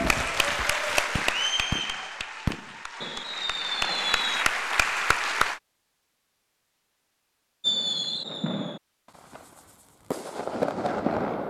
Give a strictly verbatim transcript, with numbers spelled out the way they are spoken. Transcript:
(no speech)